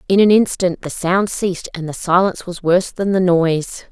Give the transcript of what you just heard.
In an instant the sound ceased, and the silence was worse than the noise.